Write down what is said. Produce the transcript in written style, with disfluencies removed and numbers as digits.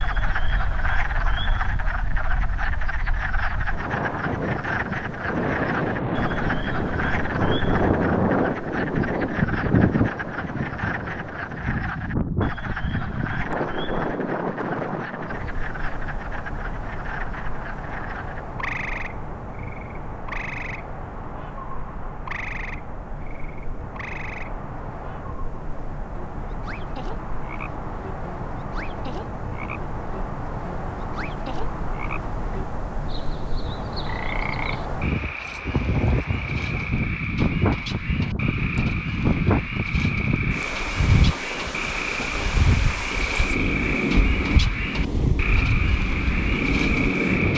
(no speech)